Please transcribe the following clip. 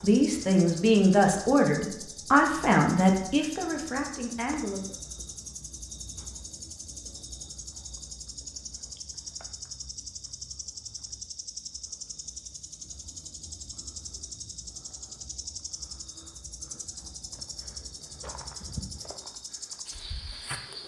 These things being thus ordered, I found that if the refracting angle of